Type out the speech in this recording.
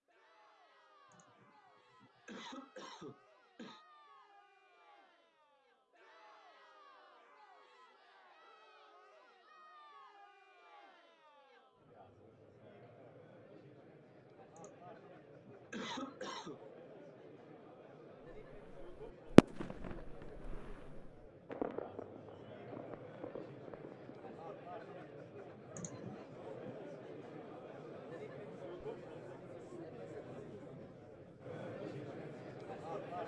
(no speech)